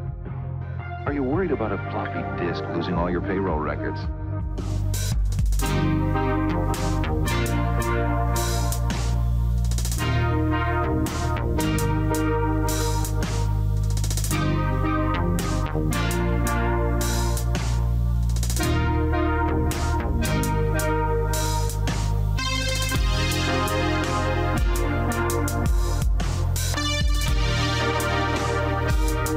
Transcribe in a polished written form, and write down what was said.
Are you worried about a floppy disk losing all your payroll records?